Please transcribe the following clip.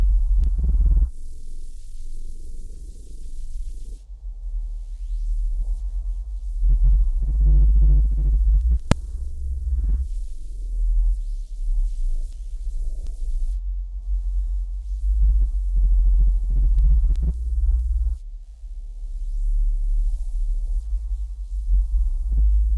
(no speech)